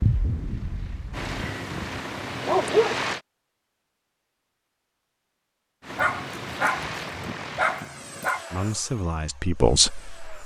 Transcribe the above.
Uncivilized peoples.